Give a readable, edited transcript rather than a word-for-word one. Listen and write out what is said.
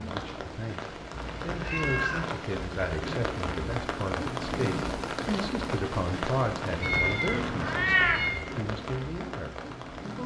Don't feel sensitive about accepting the best part of the escape. He insisted upon Claude's having one of their pieces. He was going to eat her.